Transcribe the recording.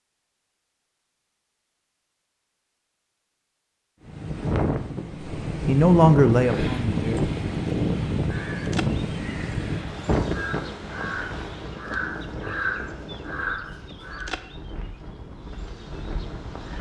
He no longer lay upon the earth.